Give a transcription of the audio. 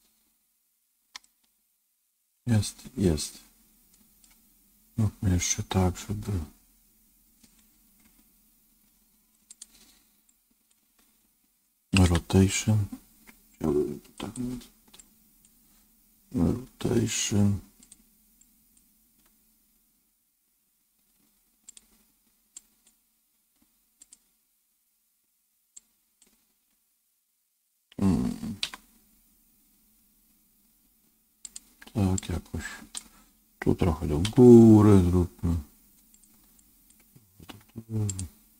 Jest. Róbmy jeszcze tak, żeby... Rotation. Chciałbym tak mówić. Rotation. Tak, jakoś tu trochę do góry zróbmy.